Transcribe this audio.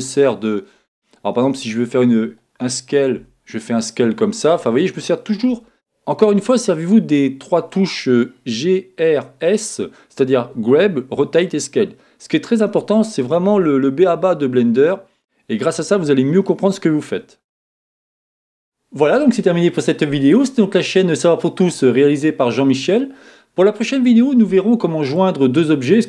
sers de... Alors par exemple, si je veux faire un scale, je fais un scale comme ça. Enfin, vous voyez, je me sers toujours... Encore une fois, servez-vous des 3 touches G, R, S, c'est-à-dire Grab, Rotate et Scale. Ce qui est très important, c'est vraiment le b.a.-ba de Blender. Et grâce à ça, vous allez mieux comprendre ce que vous faites. Voilà, donc c'est terminé pour cette vidéo. C'était donc la chaîne Savoir pour tous réalisée par Jean-Michel. Pour la prochaine vidéo, nous verrons comment joindre 2 objets.